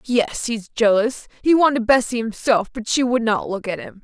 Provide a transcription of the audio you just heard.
Yes, he's jealous. He wanted Bessie himself, but she would not look at him.